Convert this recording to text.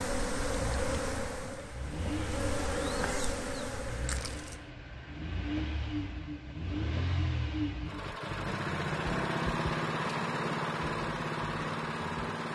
(no speech)